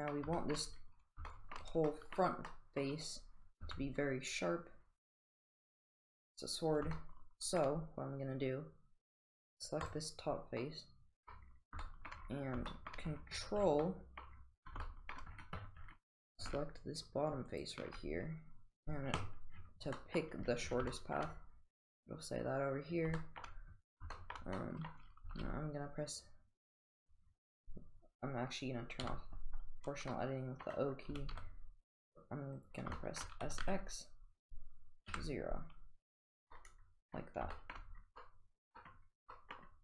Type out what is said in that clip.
Now we want this whole front face to be very sharp. It's a sword. So what I'm gonna do, select this top face and control select this bottom face right here, and to pick the shortest path, we'll say that over here. Now I'm actually gonna turn off proportional editing with the O key. I'm gonna press SX 0 like that.